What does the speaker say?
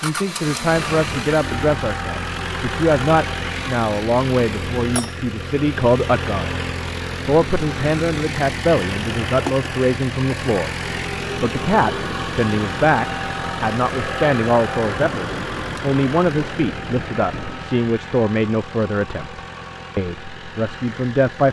He thinks it is time for us to get up and dress ourselves, which you have not now a long way before you to the city called Utgard. Thor put his hand under the cat's belly and did his utmost to raise him from the floor. But the cat, bending his back, had notwithstanding all Thor's efforts, only one of his feet lifted up, seeing which Thor made no further attempt. Rescued from death by